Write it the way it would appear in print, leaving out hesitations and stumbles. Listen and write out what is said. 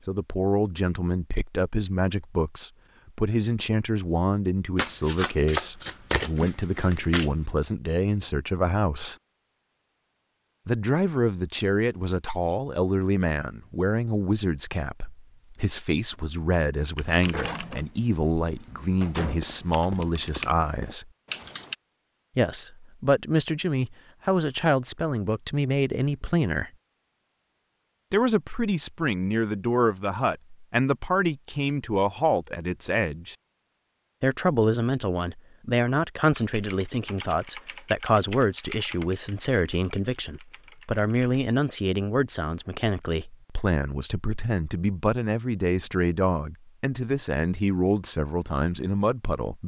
So the poor old gentleman picked up his magic books, put his enchanter's wand into its silver case, and went to the country one pleasant day in search of a house. The driver of the chariot was a tall, elderly man, wearing a wizard's cap. His face was red as with anger, and evil light gleamed in his small, malicious eyes. "Yes, but, Mr. Jimmy, how is a child's spelling book to be made any plainer?" There was a pretty spring near the door of the hut, and the party came to a halt at its edge. "Their trouble is a mental one. They are not concentratedly thinking thoughts that cause words to issue with sincerity and conviction, but are merely enunciating word sounds mechanically." Plan was to pretend to be but an everyday stray dog, and to this end he rolled several times in a mud puddle,